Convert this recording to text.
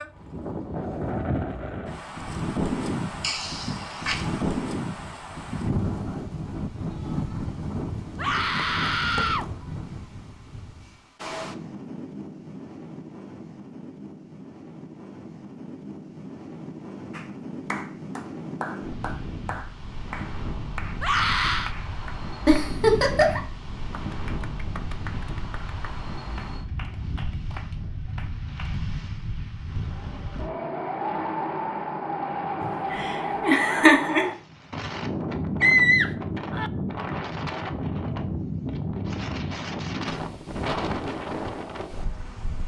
(no speech)